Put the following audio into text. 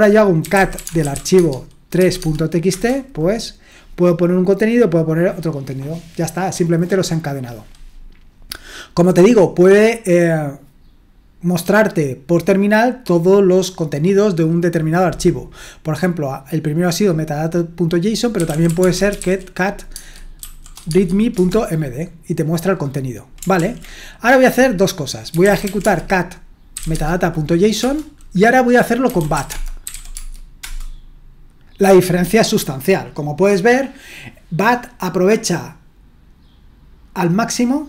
Ahora yo hago un cat del archivo 3.txt, pues puedo poner un contenido, puedo poner otro contenido. Ya está, simplemente los he encadenado. Como te digo, puede mostrarte por terminal todos los contenidos de un determinado archivo. Por ejemplo, el primero ha sido metadata.json, pero también puede ser cat readme.md y te muestra el contenido. Vale, ahora voy a hacer dos cosas. Voy a ejecutar cat metadata.json y ahora voy a hacerlo con bat. La diferencia es sustancial. Como puedes ver, bat aprovecha al máximo